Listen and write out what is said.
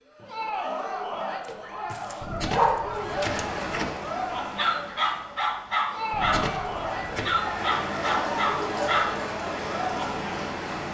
(no speech)